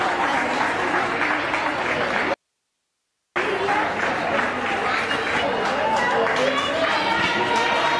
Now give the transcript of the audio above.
(no speech)